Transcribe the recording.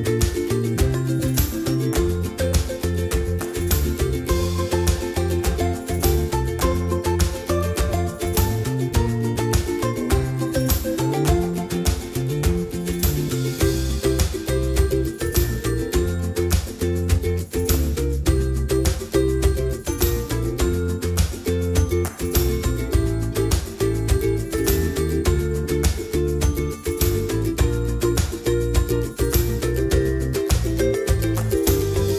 (no speech)